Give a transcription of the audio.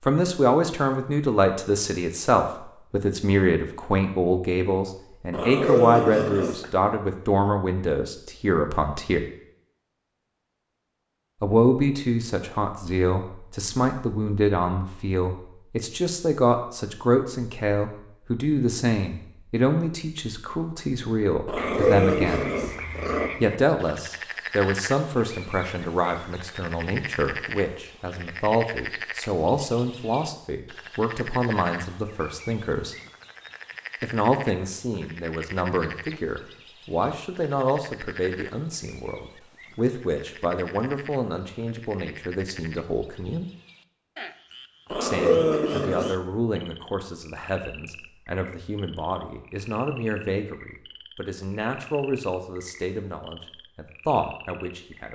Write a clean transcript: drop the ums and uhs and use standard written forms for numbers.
From this we always turn with new delight to the city itself, with its myriad of quaint old gables and acre-wide red roofs dotted with dormer windows, tier upon tier. A woe be to such hot zeal to smite the wounded on the field. It's just they got such groats and kale who do the same. It only teaches cruelties real to them again. Yet doubtless there was some first impression derived from external nature, which, as in mythology, so also in philosophy, worked upon the minds of the first thinkers. If in all things seen there was number and figure, why should they not also pervade the unseen world, with which, by their wonderful and unchangeable nature, they seem to hold communion? Same and the other ruling the courses of the heavens and of the human body is not a mere vagary, but is a natural result of the state of knowledge and thought at which he had